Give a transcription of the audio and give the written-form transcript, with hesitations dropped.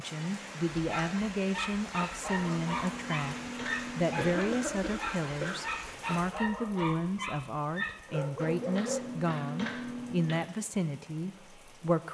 with the abnegation of Simeon a tract, that various other pillars, marking the ruins of art and greatness gone in that vicinity, were